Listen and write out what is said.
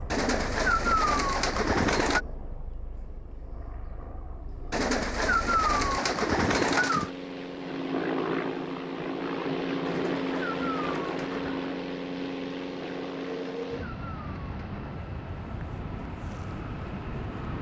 (no speech)